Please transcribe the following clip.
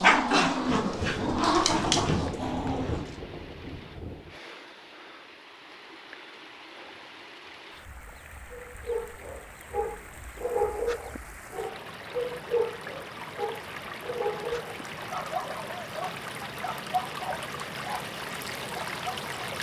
(no speech)